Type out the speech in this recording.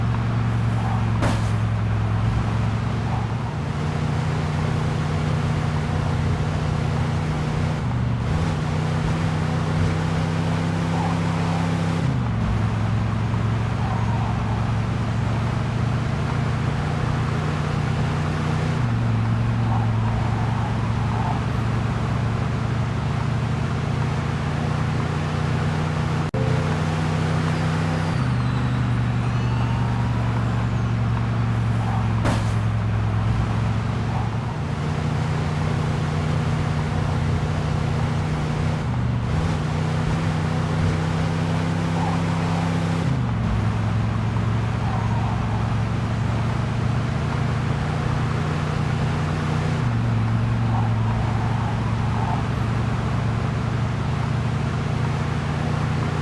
(no speech)